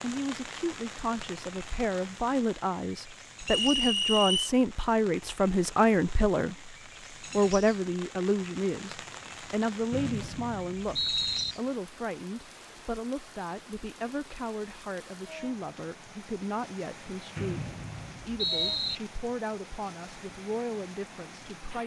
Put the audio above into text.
and he was acutely conscious of a pair of violet eyes that would have drawn St. Pyrates from his iron pillar, or whatever the illusion is, and of the lady's smile and look, a little frightened, but a look that, with the ever-coward heart of a true lover, he could not yet construe. Eatable, she poured out upon us with royal indifference to price